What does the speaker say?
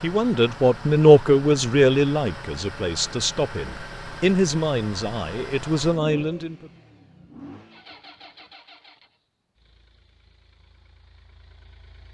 He wondered what Minorca was really like as a place to stop in. In his mind's eye, it was an island in...